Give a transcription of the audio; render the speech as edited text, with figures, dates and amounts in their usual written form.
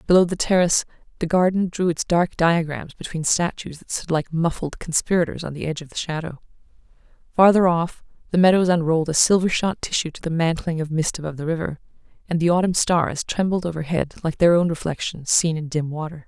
Below the terrace, the garden drew its dark diagrams between statues that stood like muffled conspirators on the edge of the shadow. Farther off, the meadows unrolled a silver-shot tissue to the mantling of mist above the river, and the autumn stars trembled overhead like their own reflections seen in dim water.